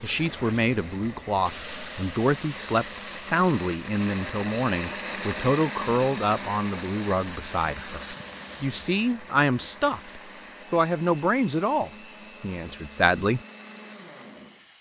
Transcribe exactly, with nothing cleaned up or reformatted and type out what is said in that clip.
The sheets were made of blue cloth, and Dorothy slept soundly in them till morning, with Toto curled up on the blue rug beside her. "You see, I am stuffed, so I have no brains at all," he answered sadly.